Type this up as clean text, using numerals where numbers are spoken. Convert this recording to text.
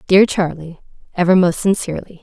Dear Charlie, ever most sincerely.